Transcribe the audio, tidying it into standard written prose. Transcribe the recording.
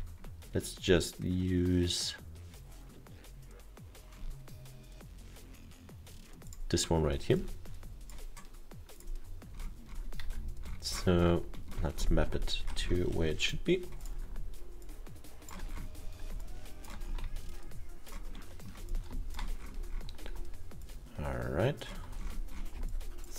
Let's just use this one right here. So let's map it to where it should be. All right.